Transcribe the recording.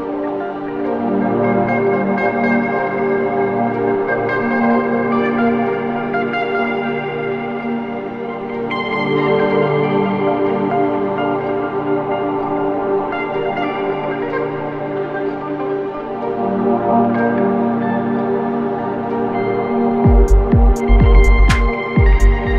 (no speech)